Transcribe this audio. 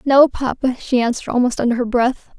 "No, Papa," she answered almost under her breath.